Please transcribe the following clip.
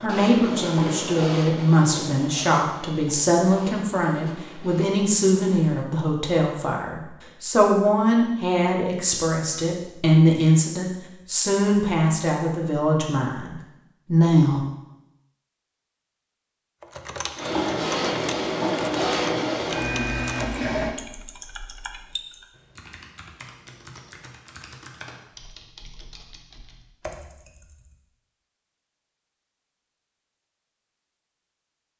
Her neighbors understood that it must have been a shock to be suddenly confronted with any souvenir of the hotel fire. So one had expressed it, and the incident soon passed out of the village mind. Now,